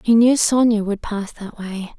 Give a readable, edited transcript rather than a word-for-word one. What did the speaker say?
He knew Sonia would pass that way.